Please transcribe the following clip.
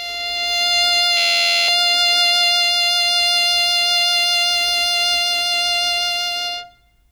(no speech)